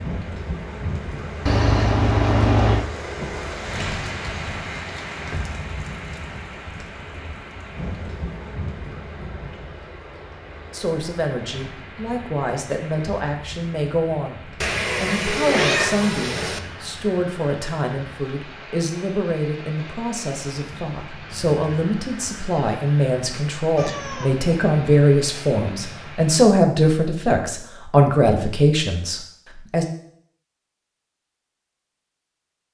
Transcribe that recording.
Source of energy. Likewise, that mental action may go on. And the power of sunbeams, stored for a time in food, is liberated in the processes of thought. So a limited supply in man's control may take on various forms, and so have different effects on gratifications. As